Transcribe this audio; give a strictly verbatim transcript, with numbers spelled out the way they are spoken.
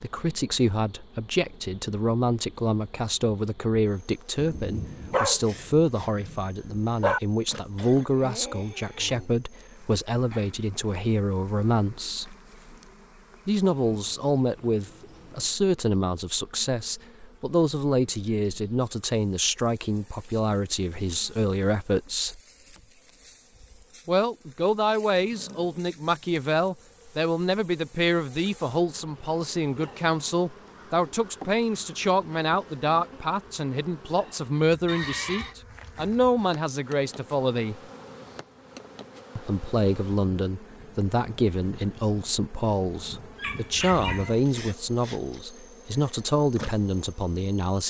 The critics who had objected to the romantic glamour cast over the career of Dick Turpin were still further horrified at the manner in which that vulgar rascal, Jack Sheppard, was elevated into a hero of romance. These novels all met with a certain amount of success, but those of later years did not attain the striking popularity of his earlier efforts. Well, go thy ways, old Nick Machiavel. There will never be the peer of thee for wholesome policy and good counsel. Thou tookst pains to chalk men out the dark paths and hidden plots of murder and deceit, and no man has the grace to follow thee. And plague of London than that given in Old Saint Paul's. The charm of Ainsworth's novels is not at all dependent upon the analysis